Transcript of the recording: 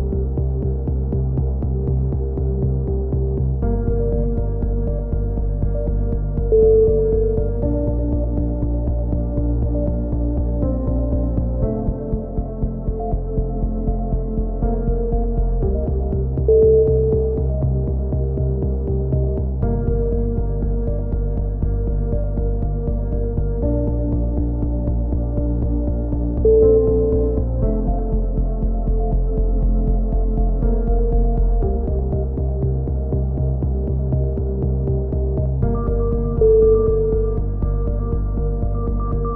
(no speech)